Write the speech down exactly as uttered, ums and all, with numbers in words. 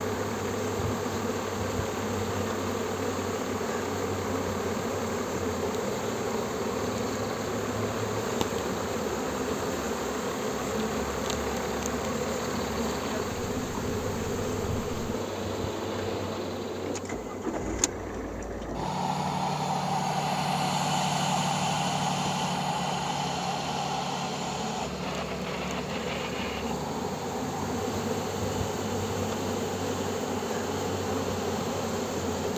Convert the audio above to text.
(no speech)